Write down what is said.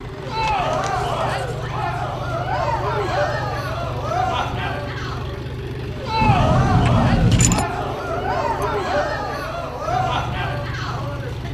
(no speech)